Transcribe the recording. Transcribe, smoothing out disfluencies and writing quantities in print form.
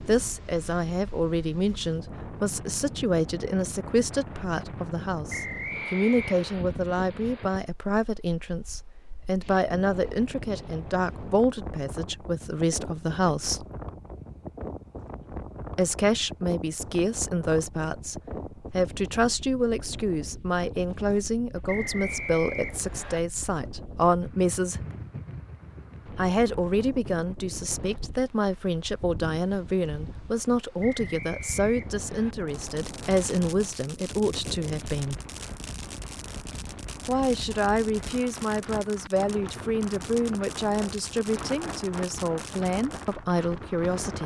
This, as I have already mentioned, was situated in a sequestered part of the house, communicating with the library by a private entrance and by another intricate and dark vaulted passage with the rest of the house. As cash may be scarce in those parts, have to trust you will excuse my enclosing a goldsmith's bill at 6 days' sight on Messrs. I had already begun to suspect that my friendship for Diana Vernon was not altogether so disinterested as in wisdom it ought to have been. Why should I refuse my brother's valued friend a boon which I am distributing to his whole clan of idle curiosity?